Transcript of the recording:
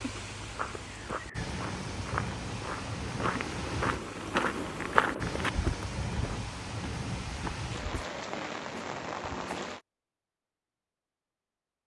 (no speech)